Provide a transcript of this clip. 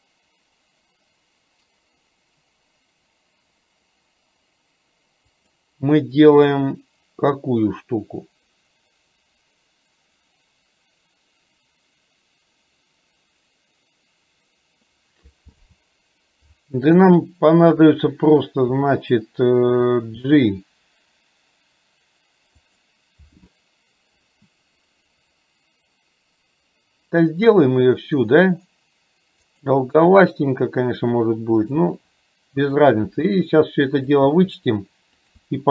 Мы делаем какую штуку? Да нам понадобится просто, значит, G. Так сделаем ее всю, да? Долговастенько, конечно, может быть, но без разницы. И сейчас все это дело вычтем.